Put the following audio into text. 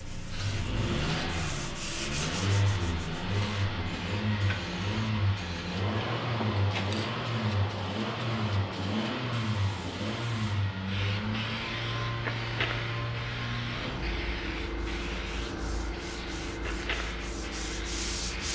(no speech)